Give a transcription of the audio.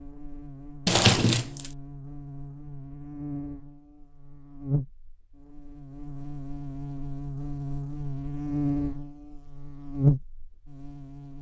(no speech)